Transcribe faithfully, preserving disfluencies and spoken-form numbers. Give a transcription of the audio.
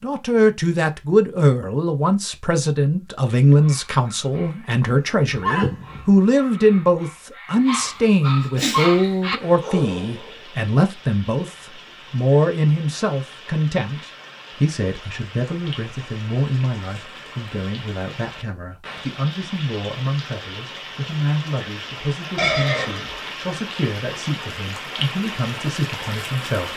daughter to that good Earl, once President of England's Council and her Treasury, who lived in both unstained with gold or fee, and left them both more in himself content. He said, I should never regret a thing more in my life than going without that camera. The unwritten law among travellers that a man's luggage deposited in his suit shall secure that seat for him until he comes to sit upon it himself.